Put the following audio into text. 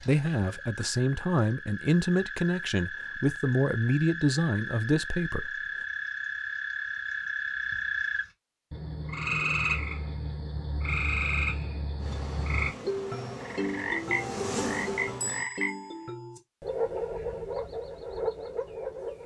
they have at the same time an intimate connection with the more immediate design of this paper.